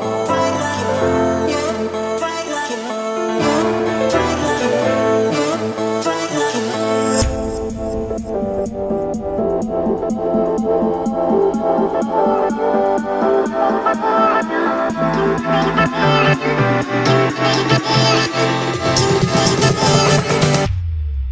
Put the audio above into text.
(no speech)